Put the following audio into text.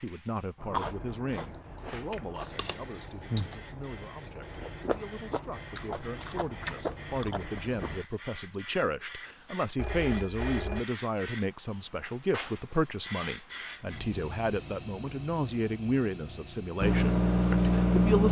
he would not have parted with his ring. For Romola and the other students, it was a familiar object. He would be a little struck with the apparent sordidness of parting with the gem he had professedly cherished, unless he feigned as a reason the desire to make some special gift with the purchase money. And Tito had at that moment a nauseating weariness of simulation. It would be a little